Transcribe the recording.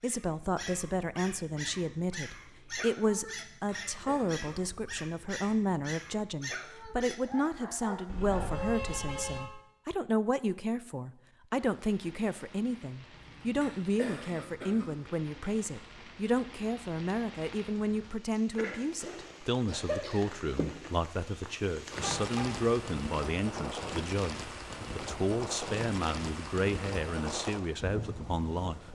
Isabel thought this a better answer than she admitted. It was a tolerable description of her own manner of judging, but it would not have sounded well for her to say so. I don't know what you care for. I don't think you care for anything. You don't really care for England when you praise it. You don't care for America even when you pretend to abuse it. The stillness of the courtroom, like that of the church, was suddenly broken by the entrance of the judge, a tall, spare man with grey hair and a serious outlook upon life.